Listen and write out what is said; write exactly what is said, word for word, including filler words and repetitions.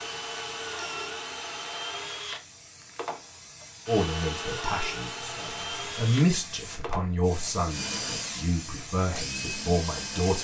All amid her passionate son, a mischief upon your son! You prefer him before my daughter!